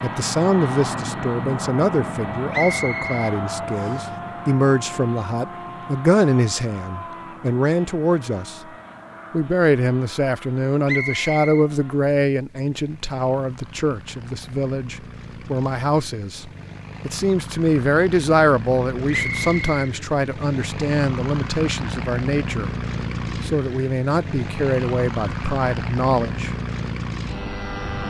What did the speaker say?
At the sound of this disturbance, another figure, also clad in skins, emerged from the hut, a gun in his hand, and ran towards us. We buried him this afternoon under the shadow of the gray and ancient tower of the church of this village where my house is. It seems to me very desirable that we should sometimes try to understand the limitations of our nature so that we may not be carried away by the pride of knowledge.